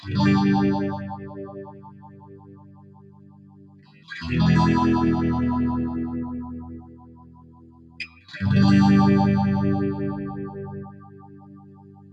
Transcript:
(no speech)